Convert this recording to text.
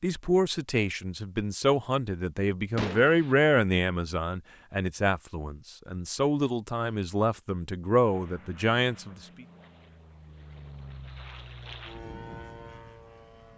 These poor cetaceans have been so hunted that they have become very rare in the Amazon and its affluents, and so little time is left them to grow that the giants of the species